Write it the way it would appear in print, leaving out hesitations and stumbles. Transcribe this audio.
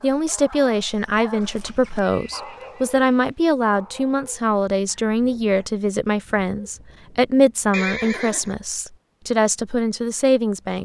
The only stipulation I ventured to propose was that I might be allowed 2 months' holidays during the year to visit my friends at midsummer and Christmas, as to put into the savings bank.